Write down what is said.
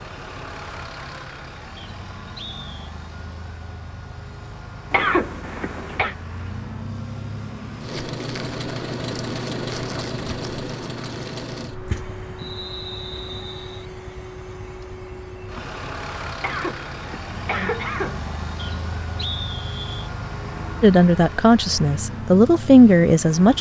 Under that consciousness, the little finger is as much